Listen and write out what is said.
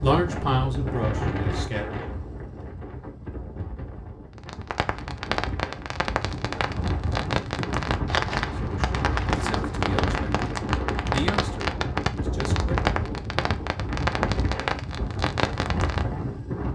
Large piles of brush lay scattered. The youngster was just quitting.